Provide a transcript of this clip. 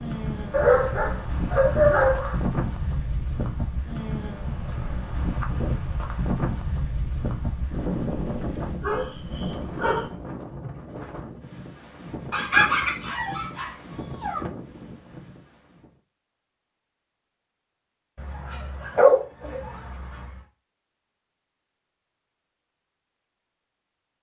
Mm, mm,